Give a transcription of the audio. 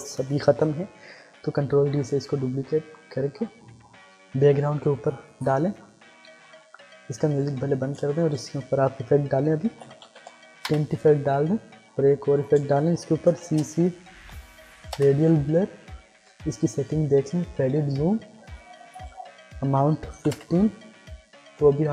सभी ख़त्म है। तो Ctrl D से इसको डुप्लीकेट करके बैकग्राउंड के ऊपर डालें, इसका म्यूज़िक भले बंद कर दें और इसके ऊपर आप इफेक्ट डालें, अभी टेंट इफेक्ट डाल दें और एक और इफेक्ट डालें इसके ऊपर CC रेडियल ब्लर, इसकी सेटिंग देख लें, फेडेड जूम, अमाउंट 15, तो अभी